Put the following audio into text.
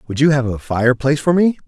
Would you have a fireplace for me?